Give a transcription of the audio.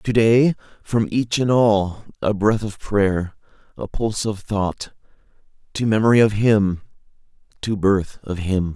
Today, from each and all, a breath of prayer, a pulse of thought, to memory of him, to birth of him.